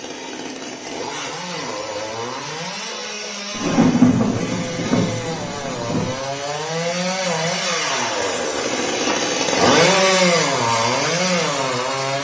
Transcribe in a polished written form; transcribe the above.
(no speech)